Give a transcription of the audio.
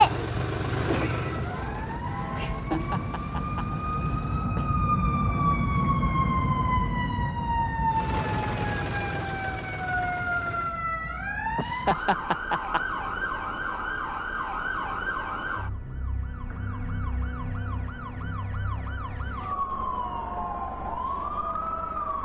(no speech)